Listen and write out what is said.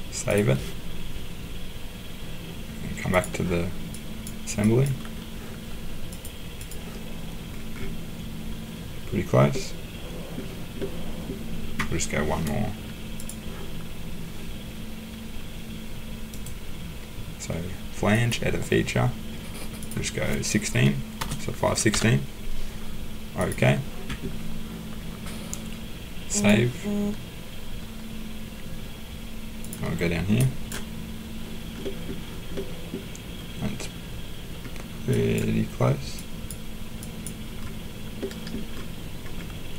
Save it. Come back to the assembly. Pretty close. We'll just go one more. So flange, edit feature. We'll just go 16. So 516. OK. Save. I'll go down here. That's pretty close.